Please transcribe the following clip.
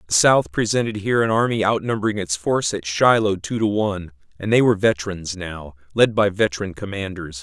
The South presented here an army outnumbering its force at Shiloh 2-1, and they were veterans now, led by veteran commanders.